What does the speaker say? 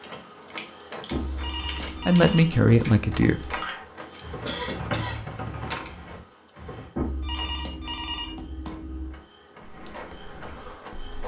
and let me carry it like a deer.